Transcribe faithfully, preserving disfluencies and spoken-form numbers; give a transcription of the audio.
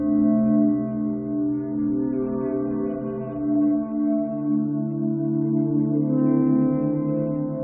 (no speech)